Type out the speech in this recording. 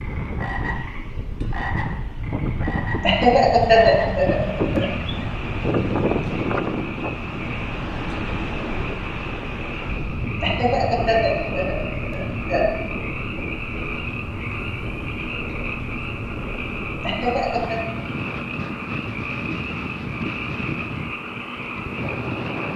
(no speech)